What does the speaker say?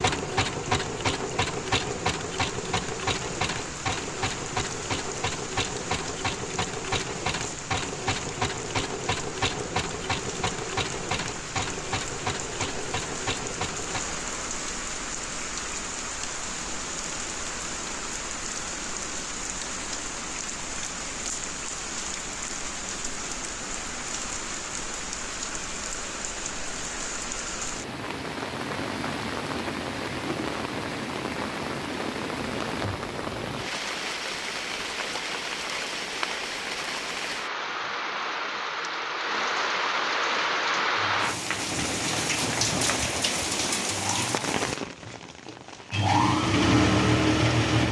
(no speech)